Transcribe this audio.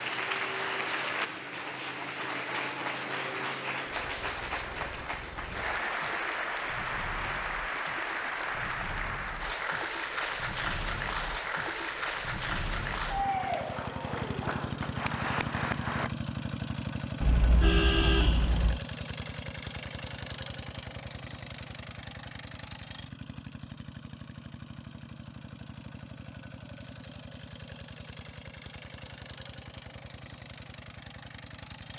(no speech)